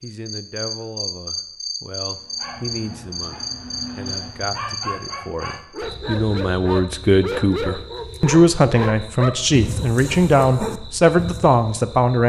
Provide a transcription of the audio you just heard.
He's in the devil of a, well, he needs the money, and I've got to get it for him. You know my word's good, Cooper. He drew his hunting knife from its sheath and reaching down, severed the thongs that bound around